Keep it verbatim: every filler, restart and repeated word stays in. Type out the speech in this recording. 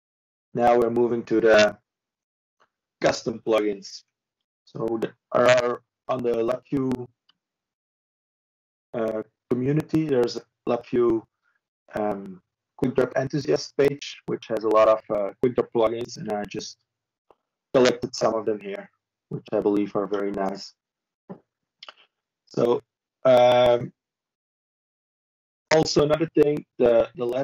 Now we're moving to the custom plugins. So the, our, on the LabVIEW uh, community, there's a LabVIEW um, QuickDrop enthusiast page, which has a lot of uh, QuickDrop plugins, and I just collected some of them here, which I believe are very nice. So um, also another thing, the the